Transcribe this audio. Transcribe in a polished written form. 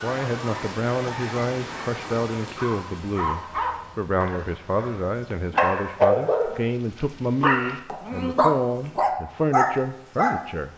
Why had not the brown of his eyes crushed out and killed the blue? For brown were his father's eyes, and his father's father came and took my mule and the corn and furniture.